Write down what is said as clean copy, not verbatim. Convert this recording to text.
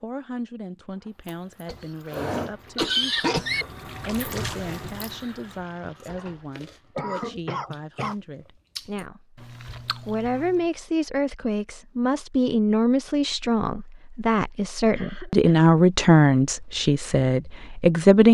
420 pounds had been raised up to 2 pounds, and it was the impassioned desire of everyone to achieve 500. Now, whatever makes these earthquakes must be enormously strong. That is certain. In our returns, she said, exhibiting